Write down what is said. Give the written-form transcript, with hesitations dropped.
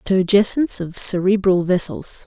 Turgescence of cerebral vessels.